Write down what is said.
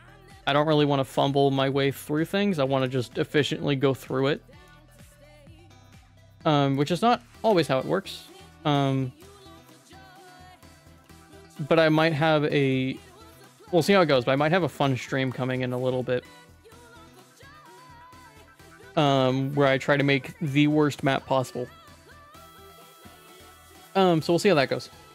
I don't really want to fumble my way through things. I want to just efficiently go through it. Which is not always how it works. But I might have a... We'll see how it goes, but I might have a fun stream coming in a little bit. Where I try to make the worst map possible. So we'll see how that goes.